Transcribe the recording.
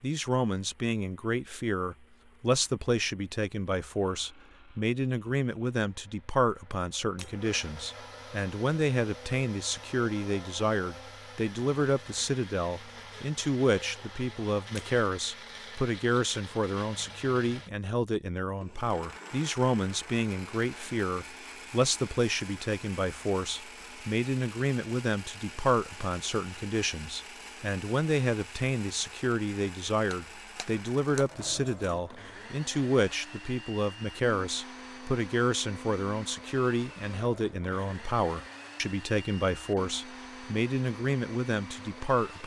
These Romans, being in great fear, lest the place should be taken by force, made an agreement with them to depart upon certain conditions. And when they had obtained the security they desired, they delivered up the citadel, into which the people of Machaerus put a garrison for their own security, and held it in their own power. These Romans, being in great fear, lest the place should be taken by force, made an agreement with them to depart upon certain conditions. And when they had obtained the security they desired, they delivered up the citadel, into which the people of Machaerus put a garrison for their own security, and held it in their own power. Should be taken by force, made an agreement with them to depart